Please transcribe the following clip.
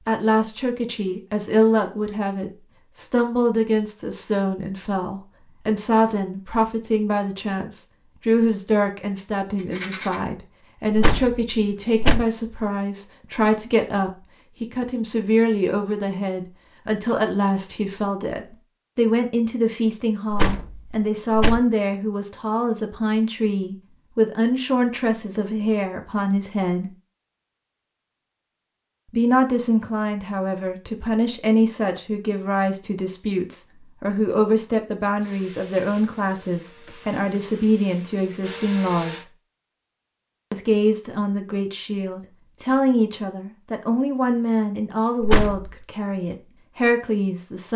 At last Chokichi, as ill luck would have it, stumbled against a stone and fell; and Sazen, profiting by the chance, drew his dirk and stabbed him in the side; and as Chokichi, taken by surprise, tried to get up, he cut him severely over the head, until at last he fell dead. They went into the feasting hall, and they saw one there who was tall as a pine tree, with unshorn tresses of hair upon his head. Be not disinclined, however, to punish any such who give rise to disputes, or who overstep the boundaries of their own classes, and are disobedient to existing laws. Gazed on the great shield, telling each other that only one man in all the world could carry it, Heracles, the son